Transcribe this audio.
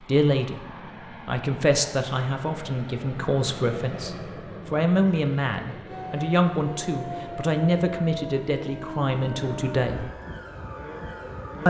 Dear lady, I confess that I have often given cause for offence, for I am only a man, and a young one too, but I never committed a deadly crime until today.